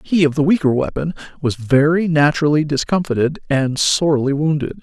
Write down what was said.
He of the weaker weapon was very naturally discomfited and sorely wounded.